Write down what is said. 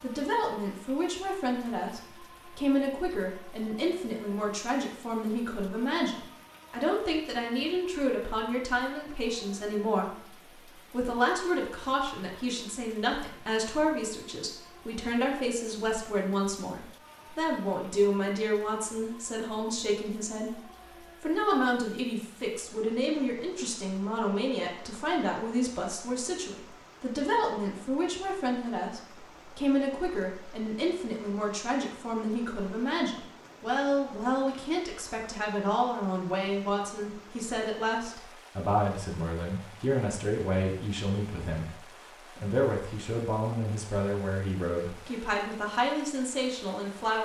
The development for which my friend had asked came in a quicker and an infinitely more tragic form than he could have imagined. I don't think that I need intrude upon your time and patience any more. With a last word of caution that he should say nothing as to our researches, we turned our faces westward once more. "That won't do, my dear Watson," said Holmes, shaking his head. "For no amount of idée fixe would enable your interesting monomaniac to find out where these busts were situated." The development for which my friend had asked came in a quicker and an infinitely more tragic form than he could have imagined. Well, we can't expect to have it all our own way, Watson," he said at last. "Abide," said Merlin. "Here in a straight way you shall meet with him." And therewith he showed Balin and his brother where he rode. Occupied with a highly sensational and flowery